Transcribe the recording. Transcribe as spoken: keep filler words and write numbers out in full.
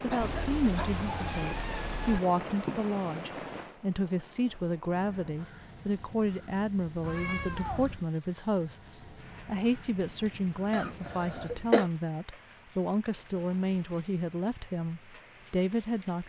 Without seeming to hesitate, he walked into the lodge, and took his seat with a gravity that accorded admirably with the deportment of his hosts. A hasty but searching glance sufficed to tell him that, though Uncas still remained where he had left him, David had not